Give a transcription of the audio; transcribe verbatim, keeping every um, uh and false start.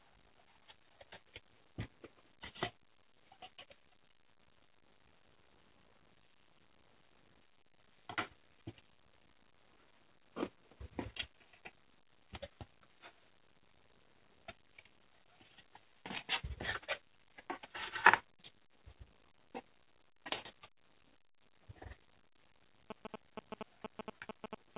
(no speech)